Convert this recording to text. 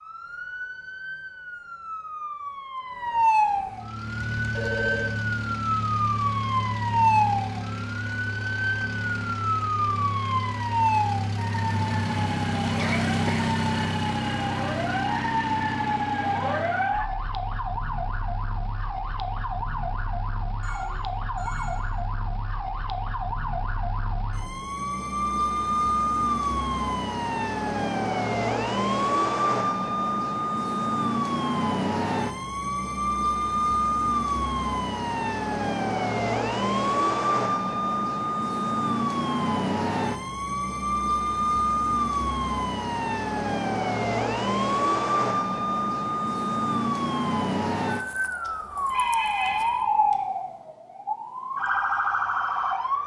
(no speech)